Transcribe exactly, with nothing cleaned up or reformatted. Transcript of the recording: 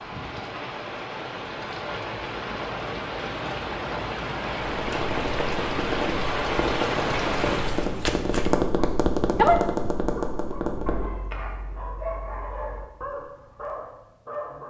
Come on.